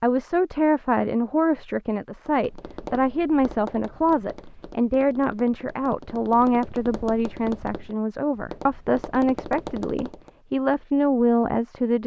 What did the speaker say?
I was so terrified and horror-stricken at the sight that I hid myself in a closet, and dared not venture out till long after the bloody transaction was over. Off thus unexpectedly, he left no will as to the